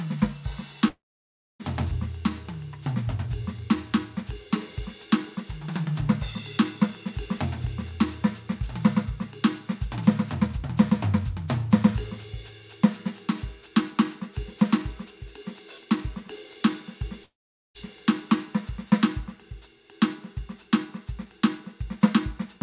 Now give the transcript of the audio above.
(no speech)